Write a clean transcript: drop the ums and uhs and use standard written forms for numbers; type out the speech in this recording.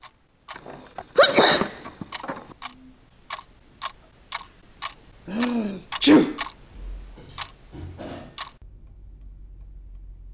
Chew!